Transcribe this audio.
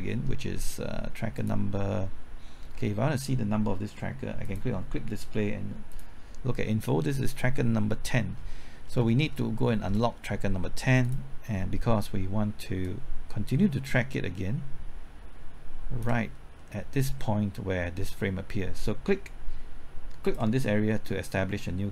again, which is tracker number. Okay, if I want to see the number of this tracker, I can click on quick display and look at info. This is tracker number 10. So we need to go and unlock tracker number 10, and because we want to continue to track it again right at this point where this frame appears. So click on this area to establish a new